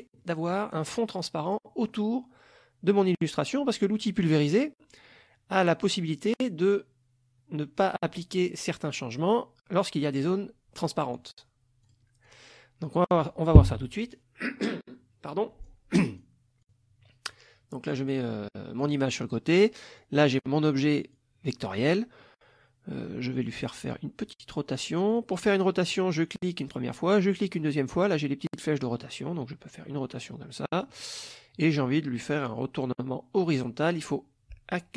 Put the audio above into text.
d'avoir un fond transparent autour de mon illustration, parce que l'outil pulvérisé a la possibilité de ne pas appliquer certains changements lorsqu'il y a des zones transparentes. Donc on va voir ça tout de suite. Pardon. Donc là je mets mon image sur le côté. Là j'ai mon objet vectoriel. Je vais lui faire une petite rotation. Pour faire une rotation, je clique une première fois, je clique une deuxième fois. Là j'ai les petites flèches de rotation, donc je peux faire une rotation comme ça. Et j'ai envie de lui faire un retournement horizontal. Il faut